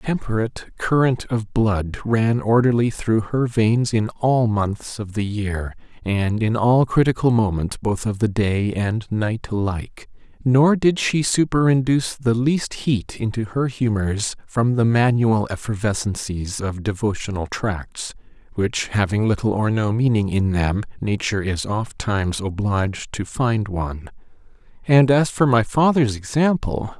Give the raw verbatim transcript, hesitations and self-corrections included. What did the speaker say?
temperate current of blood ran orderly through her veins in all months of the year, and in all critical moments both of the day and night alike. Nor did she superinduce the least heat into her humours from the manual effervescencies of devotional tracts, which, having little or no meaning in them, nature is oft times obliged to find one. And as for my father's example,